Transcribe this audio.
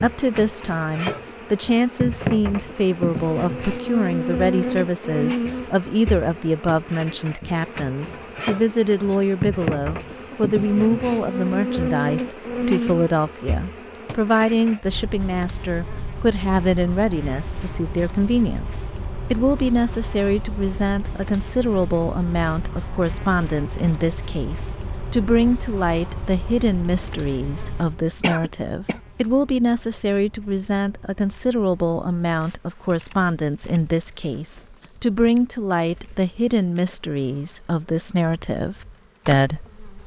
Up to this time, the chances seemed favorable of procuring the ready services of either of the above-mentioned captains who visited Lawyer Bigelow for the removal of the merchandise to Philadelphia, providing the shipping master could have it in readiness to suit their convenience. It will be necessary to present a considerable amount of correspondence in this case to bring to light the hidden mysteries of this narrative. It will be necessary to present a considerable amount of correspondence in this case to bring to light the hidden mysteries of this narrative. Dead.